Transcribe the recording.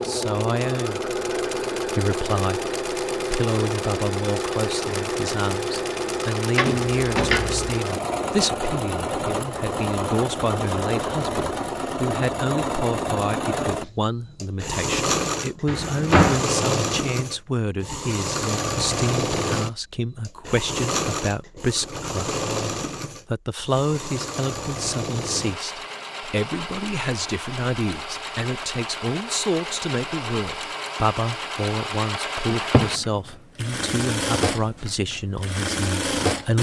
"So I am," he replied, pillowing Baba more closely in his arms and leaning nearer to Christina. This opinion of him had been endorsed by her late husband, who had only qualified it with one limitation. It was only when some chance word of his led Christina to ask him a question about Briskcroft that the flow of his eloquence suddenly ceased. "Everybody has different ideas, and it takes all sorts to make it work." Baba all at once pulled herself into an upright position on his knee, and